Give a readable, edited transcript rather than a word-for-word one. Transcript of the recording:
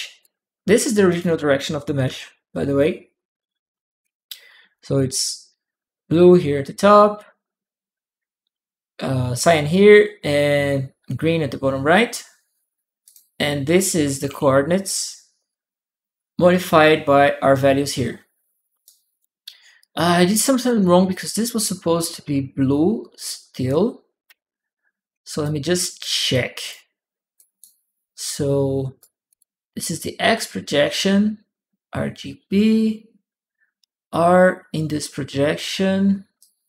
This is the original direction of the mesh, by the way. So it's blue here at the top, cyan here, and green at the bottom right. And this is the coordinates modified by our values here. I did something wrong because this was supposed to be blue still. So let me just check. So this is the X projection, RGB, R in this projection,